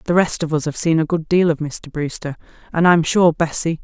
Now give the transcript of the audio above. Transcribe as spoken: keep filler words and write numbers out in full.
The rest of us have seen a good deal of Mister Brewster, and I'm sure Bessie,